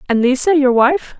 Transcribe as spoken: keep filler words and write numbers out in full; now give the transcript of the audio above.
And Lisa, your wife?